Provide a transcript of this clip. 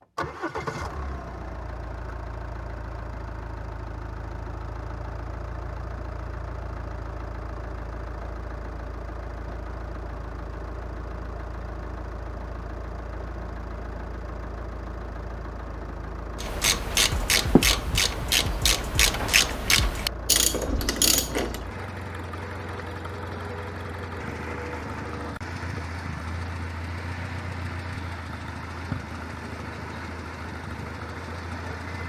(no speech)